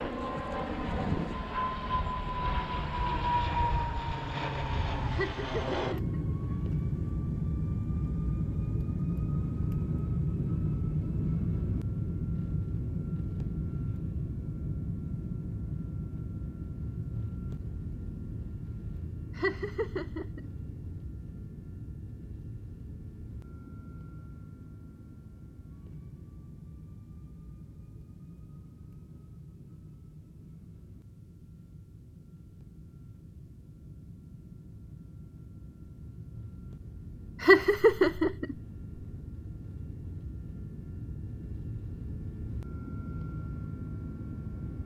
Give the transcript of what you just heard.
(no speech)